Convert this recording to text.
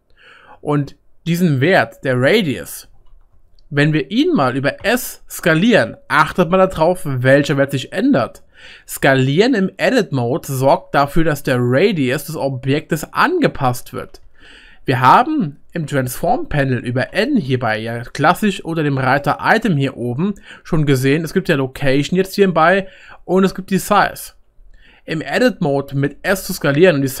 Und diesen Wert, der Radius, wenn wir ihn mal über S skalieren, achtet mal darauf, welcher Wert sich ändert. Skalieren im Edit-Mode sorgt dafür, dass der Radius des Objektes angepasst wird. Wir haben im Transform-Panel über N hierbei ja klassisch unter dem Reiter Item hier oben schon gesehen, es gibt ja Location jetzt hierbei und es gibt die Size. Im Edit-Mode mit S zu skalieren und die Size